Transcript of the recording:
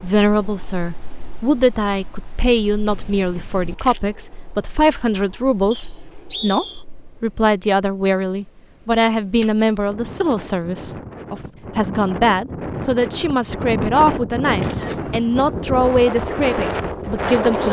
Venerable sir, would that I could pay you not merely 40 kopecks, but 500 rubles. No? Replied the other wearily. But I have been a member of the civil service has gone bad, so that she must scrape it off with a knife, and not throw away the scrapings, but give them to